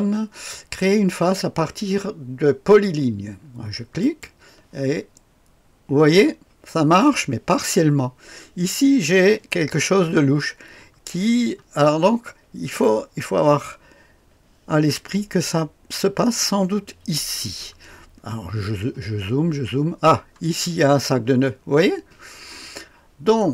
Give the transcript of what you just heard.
Créer une face à partir de polylignes. Je clique et vous voyez, ça marche, mais partiellement. Ici, j'ai quelque chose de louche. Alors donc, il faut avoir à l'esprit que ça se passe sans doute ici. Alors, je zoome. Ah, ici, il y a un sac de nœuds. Vous voyez? Donc,